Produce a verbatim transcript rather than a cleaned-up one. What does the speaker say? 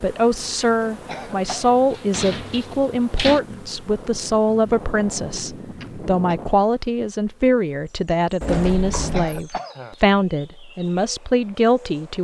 But, oh sir, my soul is of equal importance with the soul of a princess, though my quality is inferior to that of the meanest slave, founded, and must plead guilty to